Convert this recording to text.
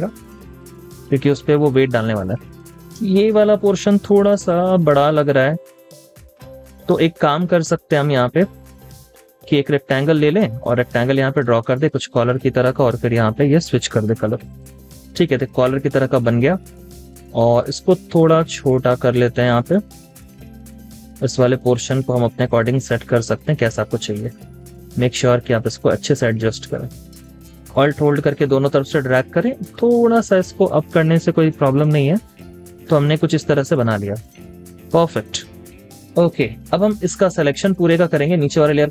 क्योंकि उस पर वो वेट डालने वाला है। ये वाला पोर्शन थोड़ा सा बड़ा लग रहा है, तो एक काम कर सकते हैं हम यहाँ पे कि एक रेक्टेंगल ले लें और रेक्टेंगल यहाँ पे ड्रॉ कर दे कुछ कॉलर की तरह का, और फिर यहाँ पे ये स्विच कर दे कलर। ठीक है, तो कॉलर की तरह का बन गया, और इसको थोड़ा छोटा कर लेते हैं। यहाँ पे इस वाले पोर्शन को हम अपने अकॉर्डिंग सेट कर सकते हैं, कैसा आपको चाहिए। मेक श्योर कि आप इसको अच्छे से एडजस्ट करें। ऑल्ट होल्ड करके दोनों तरफ से ड्रैग करें। थोड़ा सा इसको अप करने से कोई प्रॉब्लम नहीं है। तो हमने कुछ इस तरह से बना लिया। परफेक्ट। ओके, अब हम इसका सिलेक्शन पूरे का करेंगे, नीचे वाले लेयर